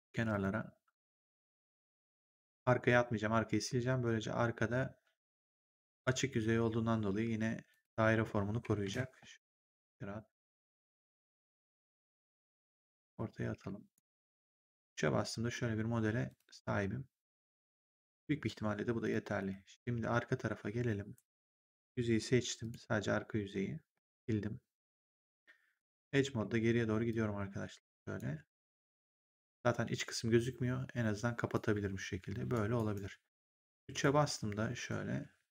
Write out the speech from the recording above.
kenarlara. Arkaya atmayacağım. Arkayı sileceğim. Böylece arkada açık yüzey olduğundan dolayı yine daire formunu koruyacak. Şöyle ortaya atalım. 3'e bastığımda şöyle bir modele sahibim. Büyük bir ihtimalle de bu da yeterli. Şimdi arka tarafa gelelim. Yüzeyi seçtim. Sadece arka yüzeyi sildim. Edge modda geriye doğru gidiyorum arkadaşlar. Böyle. Zaten iç kısım gözükmüyor. En azından kapatabilirim şu şekilde. Böyle olabilir. 3'e bastığımda şöyle